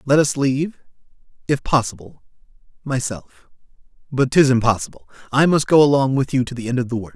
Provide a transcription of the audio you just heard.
Let us leave, if possible, myself. But 'tis impossible. I must go along with you to the end of the world.